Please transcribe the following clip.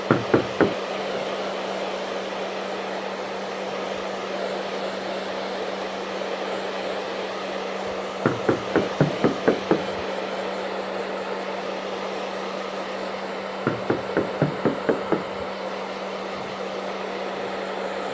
(no speech)